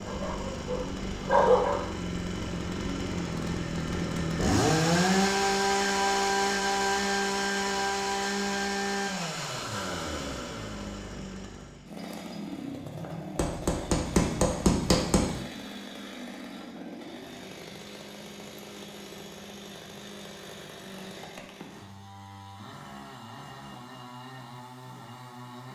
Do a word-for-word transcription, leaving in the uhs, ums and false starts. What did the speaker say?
(no speech)